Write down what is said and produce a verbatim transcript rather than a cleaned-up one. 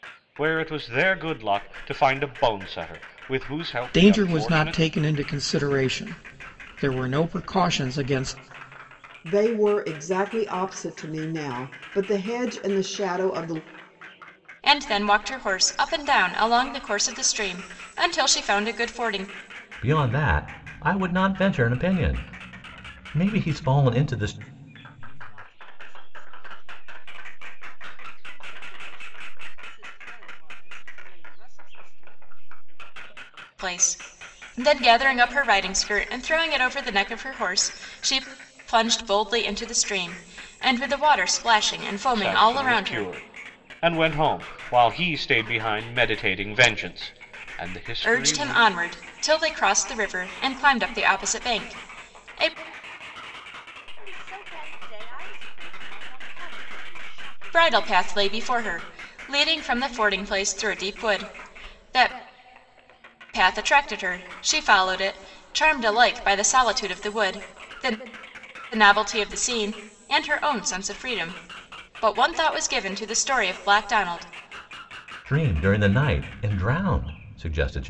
where it was their good luck to find a bone setter, with whose help danger was not taken into consideration. There were no precautions against. They were exactly opposite to me now, but the hedge and the shadow of the... And then walked her horse up and down along the course of the stream, until she found a good fording. Beyond that, I would not venture an opinion. Maybe he's fallen into this... place. Then gathering up her riding skirt and throwing it over the neck of her horse, she plunged boldly into the stream, and with the water splashing and foaming all around her, and went home, while he stayed behind meditating vengeance, and the history urged him onward till they crossed the river and climbed up the opposite bank. A bridle path lay before her, leading from the fording place through a deep wood. That path attracted her. She followed it, charmed alike by the solitude of the wood, the, the novelty of the scene, and her own sense of freedom. But one thought was given to the story of Black Donald. Dreamed during the night and drowned, suggested John.